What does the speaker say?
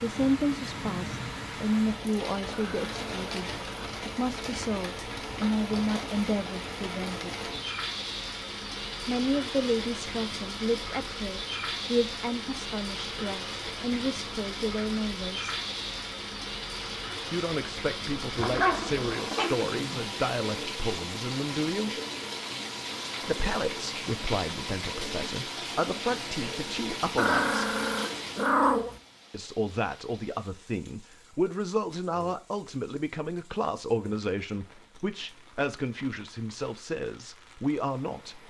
The sentence is passed, and in a few hours will be executed. It must be so, and I will not endeavor to prevent it. Many of the ladies present looked at her with an astonished glance, and whispered to their neighbors, "You don't expect people to like serial stories or dialect poems in them, do you?" "The palates," replied the dental professor, "are the front teeth that chew upper ones. This or that or the other thing would result in our ultimately becoming a class organization, which, as Confucius himself says, we are not.